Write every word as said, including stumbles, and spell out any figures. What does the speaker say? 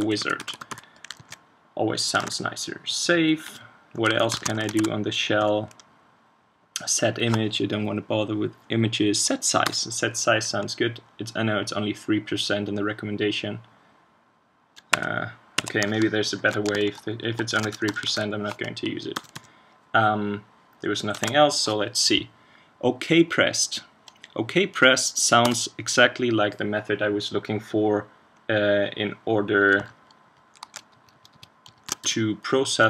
wizard. Always sounds nicer. Save. What else can I do on the shell? Set image. I don't want to bother with images. Set size. Set size sounds good. It's I know it's only three percent in the recommendation. Uh, okay, maybe there's a better way. If, the, if it's only three percent, I'm not going to use it. Um, there was nothing else, so let's see. OK pressed. OK pressed sounds exactly like the method I was looking for uh, in order to process